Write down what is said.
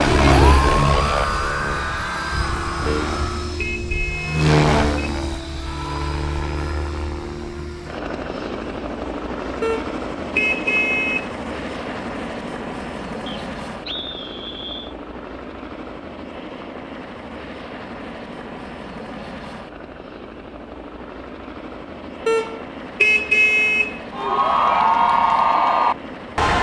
(no speech)